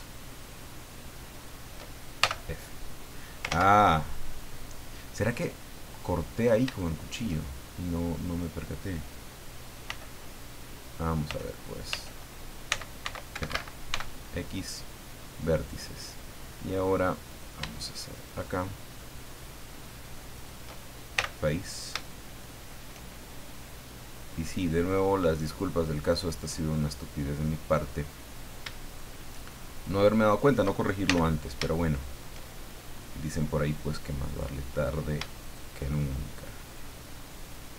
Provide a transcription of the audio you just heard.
Ah, ¿será que corté ahí con el cuchillo? No me percaté. Vamos a ver, pues. X vértices. Y ahora vamos a hacer acá face. Y sí, de nuevo las disculpas del caso. Esta ha sido una estupidez de mi parte, no haberme dado cuenta, no corregirlo antes, pero bueno, dicen por ahí pues que más vale tarde que nunca.